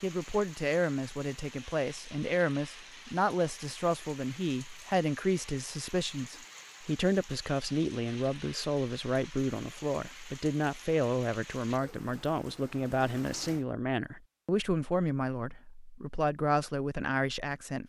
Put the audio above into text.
He had reported to Aramis what had taken place, and Aramis, not less distrustful than he, had increased his suspicions. He turned up his cuffs neatly and rubbed the sole of his right boot on the floor, but did not fail, however, to remark that Mordaunt was looking about him in a singular manner. "I wish to inform you, my lord," replied Groslow with an Irish accent,